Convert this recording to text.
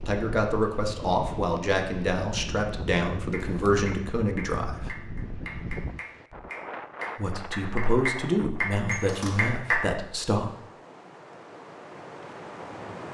Tiger got the request off while Jack and Dal strapped down for the conversion to Koenig Drive. What do you propose to do now that you have that star?